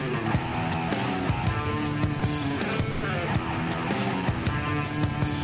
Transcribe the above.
(no speech)